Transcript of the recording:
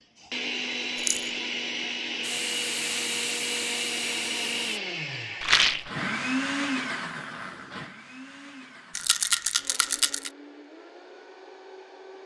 (no speech)